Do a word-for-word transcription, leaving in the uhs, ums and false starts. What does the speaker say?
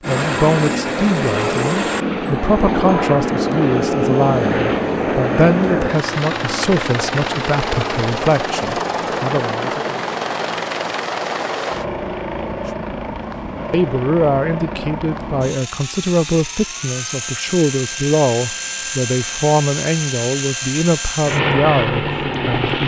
In Bonwit's Tuesday, the proper contrast is used as a lion, but then it has not a surface much adapted for reflection, otherwise it labor are indicated by a considerable thickness of the shoulders below, where they form an angle with the inner part of the eye, and